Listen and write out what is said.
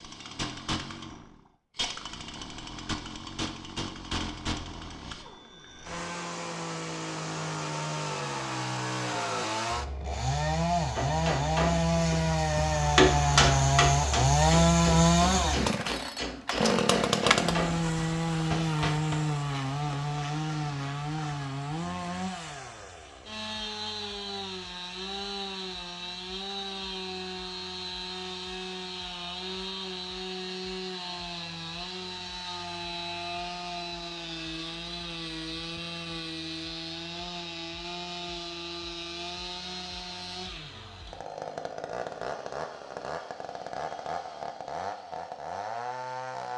(no speech)